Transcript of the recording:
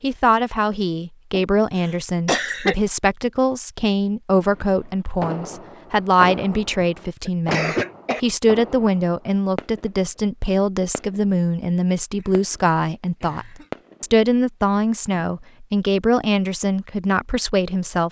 He thought of how he, Gabriel Anderson, with his spectacles, cane, overcoat, and poems, had lied and betrayed 15 men. He stood at the window and looked at the distant pale disk of the moon in the misty blue sky and thought. Stood in the thawing snow, and Gabriel Anderson could not persuade himself